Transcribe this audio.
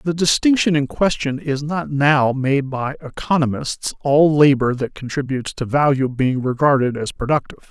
The distinction in question is not now made by economists, all labor that contributes to value being regarded as productive.